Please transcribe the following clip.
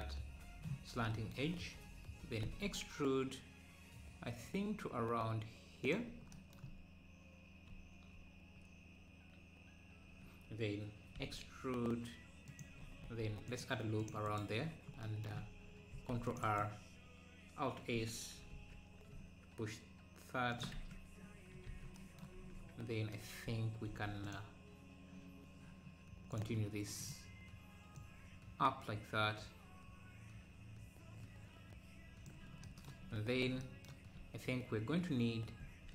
slanting edge, then extrude, I think, to around here. Then extrude, then let's add a loop around there, and Ctrl R, Alt S, push that. Then I think we can continue this up like that, and then I think we're going to need